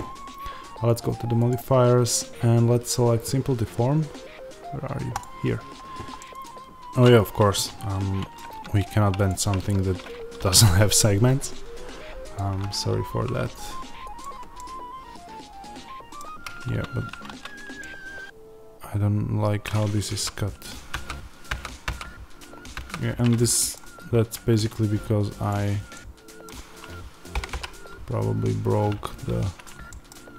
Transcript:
Let's go to the modifiers and let's select simple deform. Where are you? Here. Oh yeah, of course. We cannot bend something that doesn't have segments. Sorry for that. Yeah, but I don't like how this is cut. Yeah, and that's basically because I probably broke the